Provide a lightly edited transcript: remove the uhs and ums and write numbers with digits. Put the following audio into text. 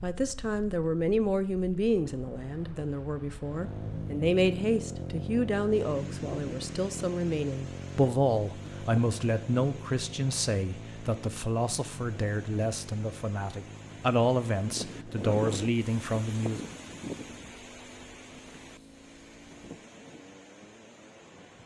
By this time there were many more human beings in the land than there were before, and they made haste to hew down the oaks while there were still some remaining. Above all, I must let no Christian say that the philosopher dared less than the fanatic. At all events, the doors leading from the museum